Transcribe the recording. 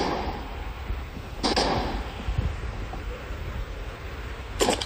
(no speech)